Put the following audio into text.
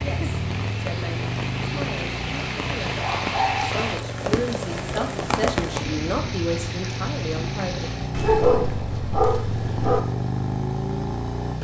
Yes, said Layla, smiling not to be offended. Such fluency, self-possession should not be wasted entirely on private occasions.